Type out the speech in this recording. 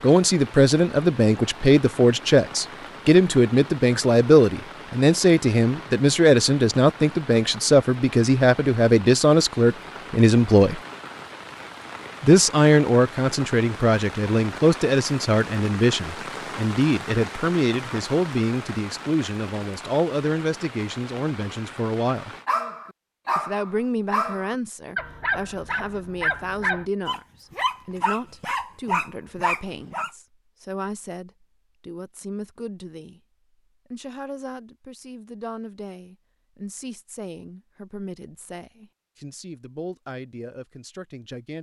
Go and see the president of the bank which paid the forged checks. Get him to admit the bank's liability, and then say to him that Mr. Edison does not think the bank should suffer because he happened to have a dishonest clerk in his employ. This iron ore concentrating project had lain close to Edison's heart and ambition. Indeed, it had permeated his whole being to the exclusion of almost all other investigations or inventions for a while. If thou bring me back her answer, thou shalt have of me 1,000 dinars, and if not, 200 for thy pains. So I said, do what seemeth good to thee. And Scheherazade perceived the dawn of day, and ceased saying her permitted say. Conceived the bold idea of constructing gigantic